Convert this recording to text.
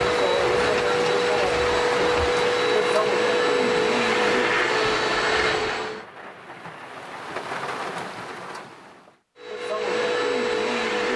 (no speech)